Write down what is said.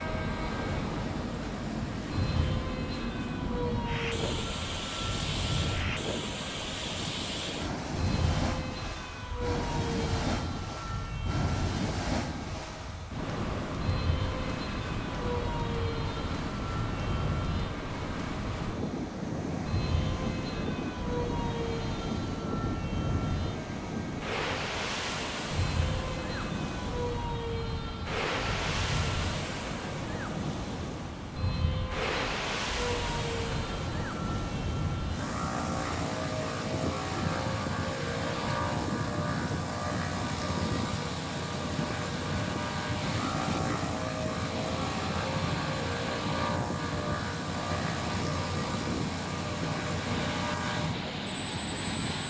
(no speech)